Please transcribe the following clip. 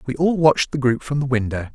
We all watched the group from the window.